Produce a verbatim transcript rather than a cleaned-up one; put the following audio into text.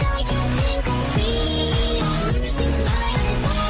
(no speech)